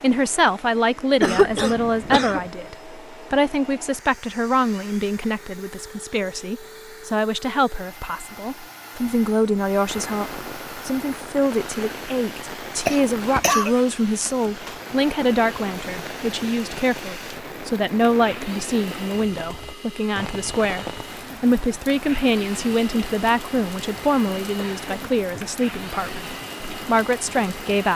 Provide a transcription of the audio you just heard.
In herself, I like Lydia as little as ever I did, but I think we've suspected her wrongly in being connected with this conspiracy, so I wish to help her if possible. Something glowed in Alyosha's heart. Something filled it till it ached. Tears of rapture rose from his soul. Link had a dark lantern, which he used carefully, so that no light could be seen from the window, looking onto the square, and with his 3 companions he went into the back room which had formerly been used by Clear as a sleeping apartment. Margaret's strength gave out,